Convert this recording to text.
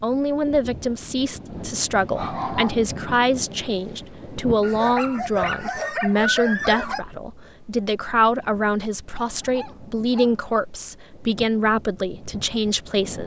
only when the victim ceased to struggle and his cries changed to a long-drawn, measured death rattle did the crowd around his prostrate, bleeding corpse begin rapidly to change places.